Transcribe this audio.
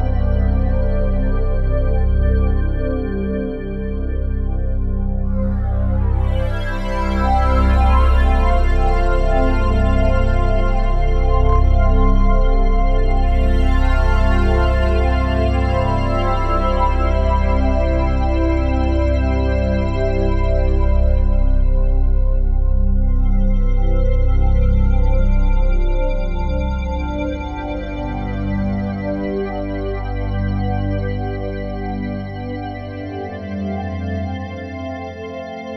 (no speech)